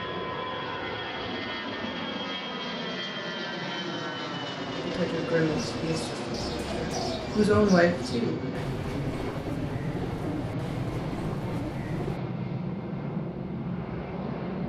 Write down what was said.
Touch of Grim's face, whose own wife too.